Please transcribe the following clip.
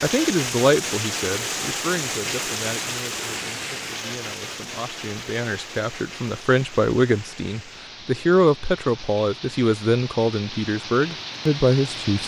I think it is delightful, he said, referring to a diplomatic meal that had been sent to Vienna with some Austrian banners captured from the French by Wittgenstein, the hero of Petropol, as he was then called in Petersburg, by his chiefs.